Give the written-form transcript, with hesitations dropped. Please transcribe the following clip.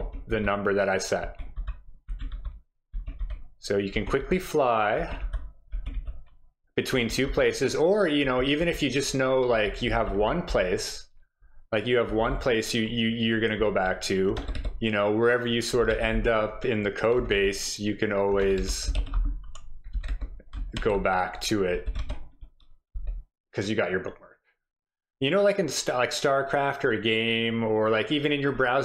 the number that I set. So you can quickly fly between two places, or, you know, even if you just know, like, you have one place, you're going to go back to, you know, wherever you sort of end up in the code base, you can always go back to it because you got your bookmark. You know, like in like StarCraft or a game, or like even in your browser,